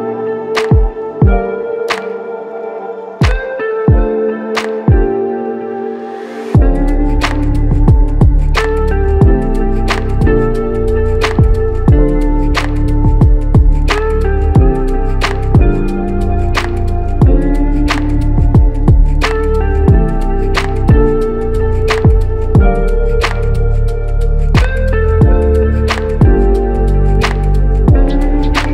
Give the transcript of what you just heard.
(no speech)